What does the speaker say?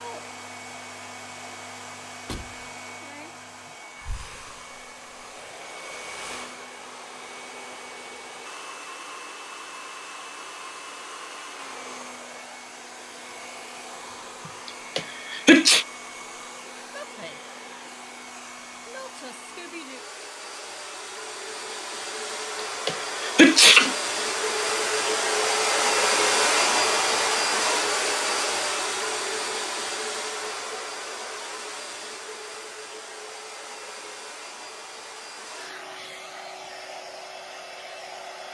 (no speech)